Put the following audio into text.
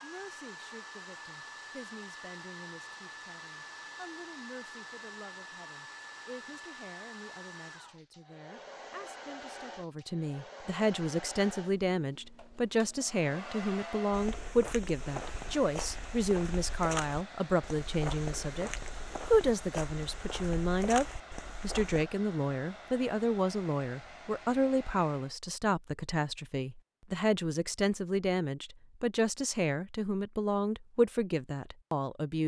Mercy! Shrieked the victim, his knees bending and his teeth chattering. A little mercy for the love of heaven. If Mr. Hare and the other magistrates are there, ask them to step over to me. The hedge was extensively damaged, but Justice Hare, to whom it belonged, would forgive that. Joyce, resumed Miss Carlyle, abruptly changing the subject, who does the governess put you in mind of? Mr. Drake and the lawyer, for the other was a lawyer, were utterly powerless to stop the catastrophe. The hedge was extensively damaged, but Justice Hare, to whom it belonged, would forgive that. All abused